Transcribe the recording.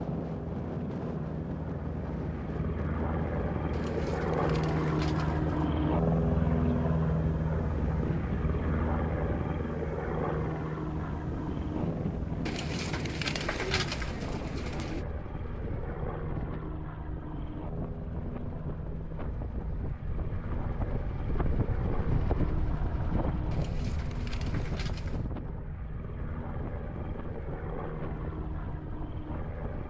(no speech)